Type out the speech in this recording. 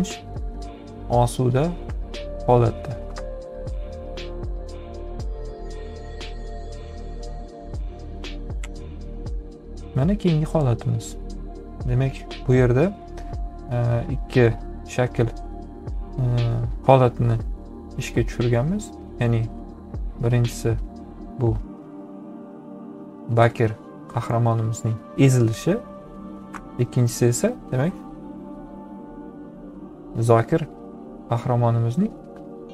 osuda holatda. Mana keyingi holatimiz. Demak, bu yerda ikki shakl holatini ishga tushirganmiz. Ya'ni birinchisi bu Baker qahramonimizning ezilishi, ikkinchisi esa demak Zokir qahramonimizning